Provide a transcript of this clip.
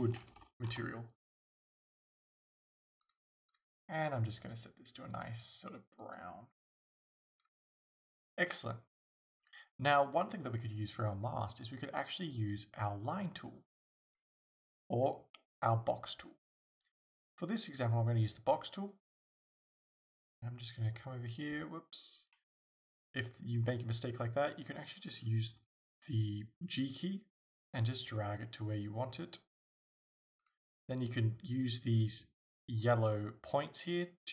wood material. And I'm just going to set this to a nice sort of brown. Excellent. Now, one thing that we could use for our mast is we could actually use our line tool or our box tool. For this example, I'm going to use the box tool. I'm just going to come over here. Whoops. If you make a mistake like that, you can actually just use the G key and just drag it to where you want it. Then you can use these yellow points here